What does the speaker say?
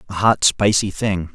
a hot, spicy thing.